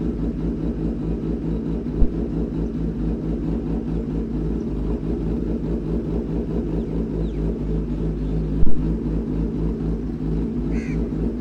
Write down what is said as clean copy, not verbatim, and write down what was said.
(no speech)